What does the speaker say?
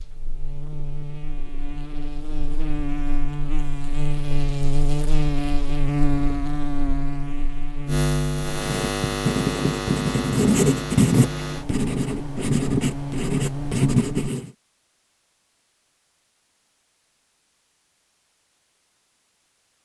(no speech)